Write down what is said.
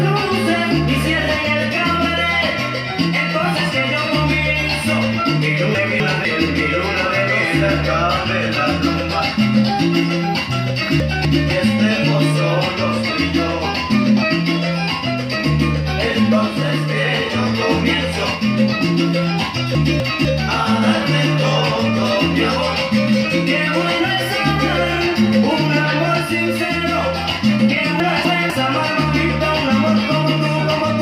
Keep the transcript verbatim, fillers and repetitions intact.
(no speech)